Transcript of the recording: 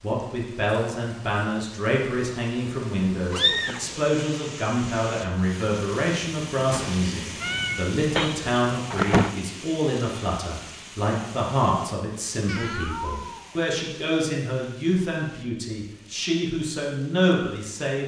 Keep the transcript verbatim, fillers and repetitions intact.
What with bells and banners, draperies hanging from windows, explosions of gunpowder and reverberation of brass music, the little town of Brieg is all in a flutter, like the hearts of its simple people. Where she goes in her youth and beauty, she who so nobly saved